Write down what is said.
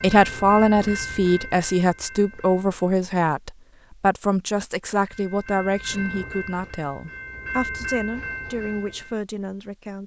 It had fallen at his feet as he had stooped over for his hat, but from just exactly what direction he could not tell. After dinner, during which Ferdinand recounted